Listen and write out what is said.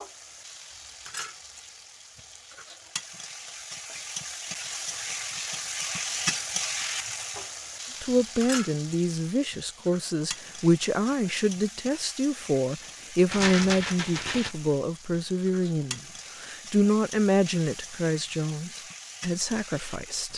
To abandon these vicious courses, which I should detest you for, if I imagined you capable of persevering in them. Do not imagine it, cries Jones, had sacrificed